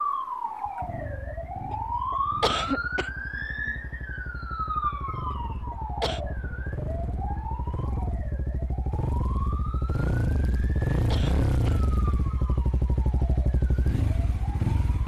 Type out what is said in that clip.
(no speech)